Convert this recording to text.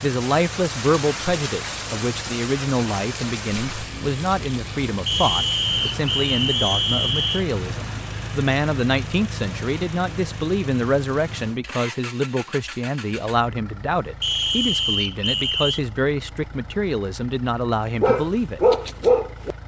It is a lifeless verbal prejudice, of which the original life and beginning was not in the freedom of thought, but simply in the dogma of materialism. The man of the 19th century did not disbelieve in the resurrection because his liberal Christianity allowed him to doubt it. He disbelieved in it because his very strict materialism did not allow him to believe it.